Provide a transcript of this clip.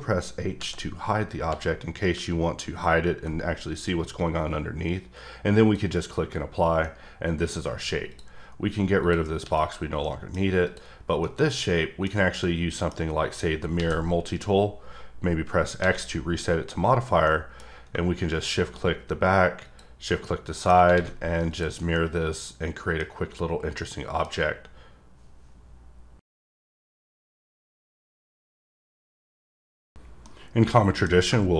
Press H to hide the object in case you want to hide it and actually see what's going on underneath. And then we could just click and apply, and this is our shape. We can get rid of this box, we no longer need it. But with this shape, we can actually use something like, say, the mirror multi-tool. Maybe press X to reset it to modifier, and we can just shift click the back, shift click the side, and just mirror this and create a quick little interesting object. In common tradition, we'll